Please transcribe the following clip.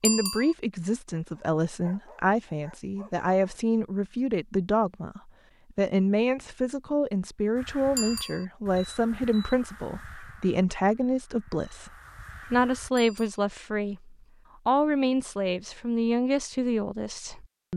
In the brief existence of Ellison, I fancy that I have seen refuted the dogma that in man's physical and spiritual nature lies some hidden principle, the antagonist of bliss. Not a slave was left free. All remained slaves, from the youngest to the oldest.